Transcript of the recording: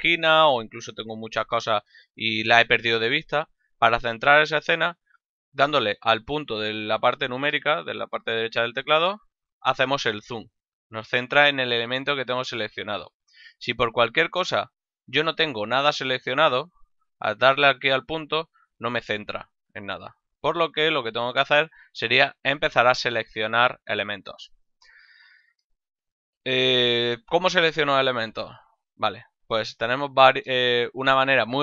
esquina o incluso tengo muchas cosas y la he perdido de vista, para centrar esa escena, dándole al punto de la parte numérica, de la parte derecha del teclado, hacemos el zoom. Nos centra en el elemento que tengo seleccionado. Si por cualquier cosa yo no tengo nada seleccionado, al darle aquí al punto no me centra en nada. Por lo que tengo que hacer sería empezar a seleccionar elementos. ¿Cómo selecciono elementos? Vale, pues tenemos una manera muy